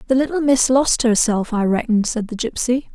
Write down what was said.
"The little miss lost herself, I reckon," said the gypsy.